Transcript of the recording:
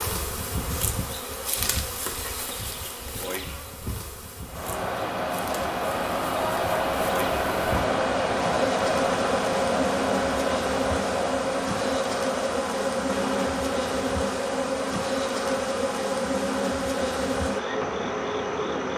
(no speech)